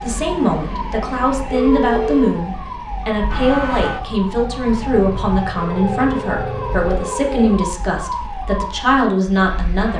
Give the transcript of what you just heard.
At the same moment, the clouds thinned about the moon, and a pale light came filtering through upon the common in front of her with a sickening disgust that the child was not another,